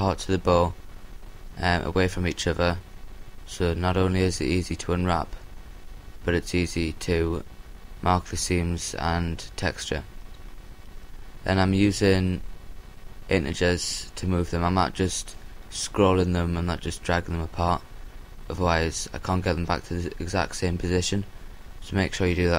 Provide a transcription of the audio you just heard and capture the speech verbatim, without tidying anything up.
part to the bow um, away from each other, so not only is it easy to unwrap, but it's easy to mark the seams and texture. Then I'm using integers to move them. I'm not just scrolling them, I'm not just dragging them apart, otherwise I can't get them back to the exact same position, so make sure you do that.